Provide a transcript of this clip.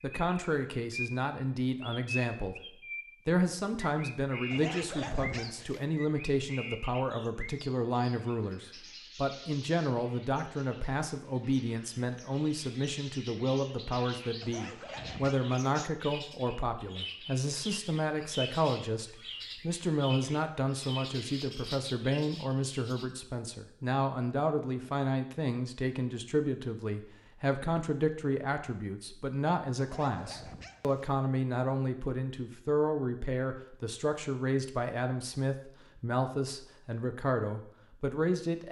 The contrary case is not indeed unexampled. There has sometimes been a religious repugnance to any limitation of the power of a particular line of rulers. But, in general, the doctrine of passive obedience meant only submission to the will of the powers that be, whether monarchical or popular. As a systematic psychologist, Mr. Mill has not done so much as either Professor Bain or Mr. Herbert Spencer. Now, undoubtedly finite things, taken distributively, have contradictory attributes, but not as a class. Economy not only put into thorough repair the structure raised by Adam Smith, Malthus, and Ricardo, but raised it